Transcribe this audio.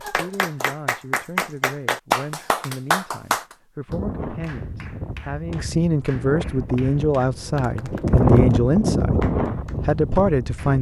Peter and John to return to the grave, whence, in the meantime, her former companions, having seen and conversed with the angel outside and the angel inside, had departed to find